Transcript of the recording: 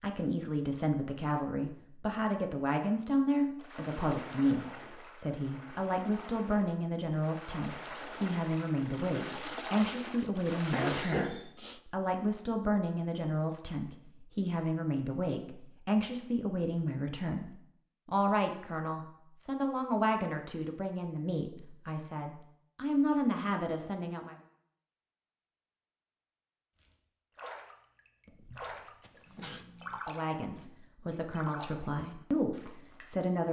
I can easily descend with the cavalry, but how to get the wagons down there is a puzzle to me," said he. A light was still burning in the general's tent, he having remained awake, anxiously awaiting my return. A light was still burning in the general's tent, he having remained awake, anxiously awaiting my return. "All right, Colonel. Send along a wagon or two to bring in the meat," I said. "I am not in the habit of sending out my..." "Wagons," was the Colonel's reply. "Mules," said another